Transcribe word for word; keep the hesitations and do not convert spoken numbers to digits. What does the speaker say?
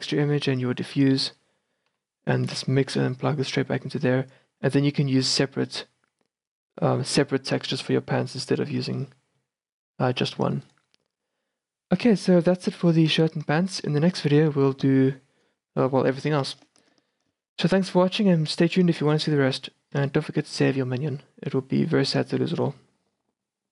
texture image and your diffuse, and just mix it and plug it straight back into there. And then you can use separate um, separate textures for your pants instead of using uh, just one. Okay, so that's it for the shirt and pants. In the next video, we'll do uh, well everything else. So thanks for watching, and stay tuned if you want to see the rest. And don't forget to save your minion. It will be very sad to lose it all.